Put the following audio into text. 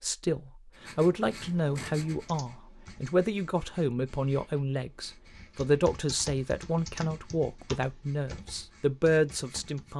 Still, I would like to know how you are, and whether you got home upon your own legs, for the doctors say that one cannot walk without nerves. The birds of Stimpy